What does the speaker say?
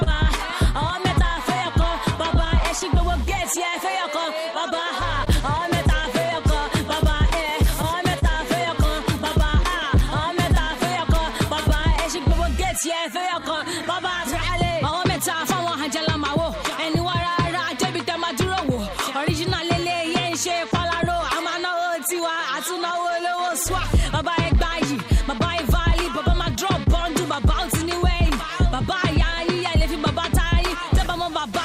(no speech)